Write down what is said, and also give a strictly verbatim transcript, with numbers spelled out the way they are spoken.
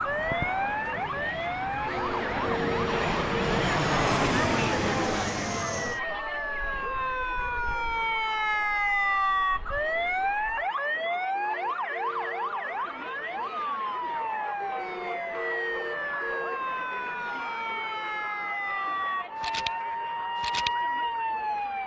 (no speech)